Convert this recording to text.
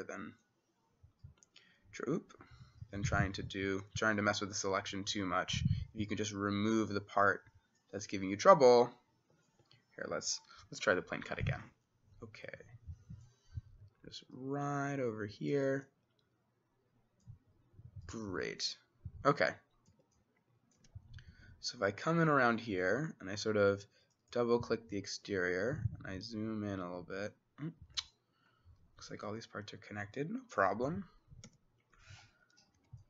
than trying to mess with the selection too much. If you can just remove the part that's giving you trouble. Here, let's try the plane cut again. Okay, just right over here. Great. Okay. So if I come in around here and I sort of double click the exterior and I zoom in a little bit, looks like all these parts are connected, no problem.